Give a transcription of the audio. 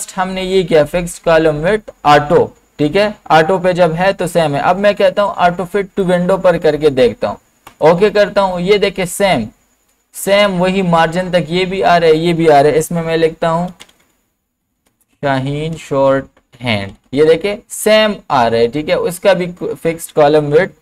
हमने ये किया फिक्स कॉलम विड्थ ऑटो, ठीक है, ऑटो पे जब है तो सेम है। अब मैं कहता हूं ऑटो फिट टू विंडो पर करके देखता हूं, ओके करता हूं, ये देखे सेम वही मार्जिन तक ये भी आ रहा है ये भी आ रहा है। इसमें मैं लिखता हूं शाहीन शॉर्ट हैंड, ये देखे सेम आ रहा है, ठीक है, उसका भी फिक्स्ड कॉलम विड्थ